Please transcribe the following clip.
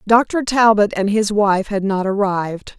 Dr. Talbot and his wife had not arrived.